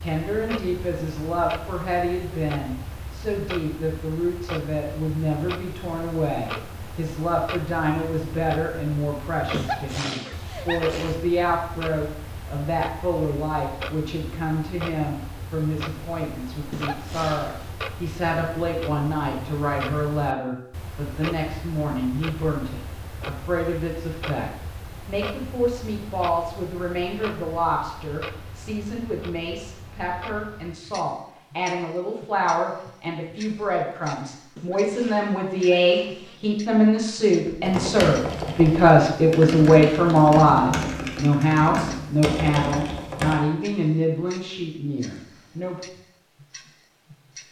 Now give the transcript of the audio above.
Tender and deep as his love for Hetty had been, so deep that the roots of it would never be torn away, his love for Dinah was better and more precious to him, for it was the outgrowth of that fuller life which had come to him from his acquaintance with St. Sorrow. He sat up late one night to write her a letter, but the next morning he burnt it, afraid of its effect. Make the force meatballs with the remainder of the lobster, seasoned with mace, pepper, and salt, adding a little flour and a few breadcrumbs. Moisten them with the egg, heat them in the soup, and serve, because it was away from all eyes. No house, no cattle, not even a nibbling sheep near.